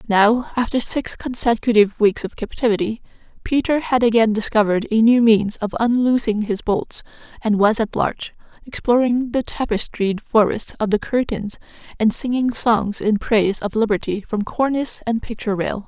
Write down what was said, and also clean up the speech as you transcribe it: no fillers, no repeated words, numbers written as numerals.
Now, after 6 consecutive weeks of captivity, Peter had again discovered a new means of unloosing his bolts, and was at large, exploring the tapestried forest of the curtains and singing songs in praise of liberty from cornice and picture rail.